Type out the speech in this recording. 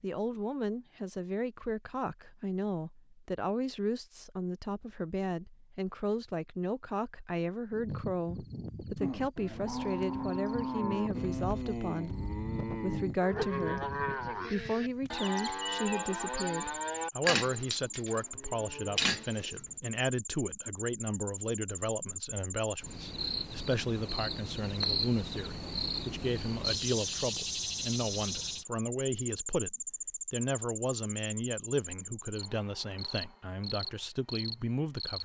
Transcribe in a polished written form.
The old woman has a very queer cock, I know, that always roosts on the top of her bed, and crows like no cock I ever heard crow. But the Kelpie frustrated whatever he may have resolved upon with regard to her. Before he returned, she had disappeared. However, he set to work to polish it up and finish it, and added to it a great number of later developments and embellishments, especially the part concerning the lunar theory, which gave him a deal of trouble, and no wonder, for in the way he has put it, there never was a man yet living who could have done the same thing. I'm Dr. Stukely. Remove the cover.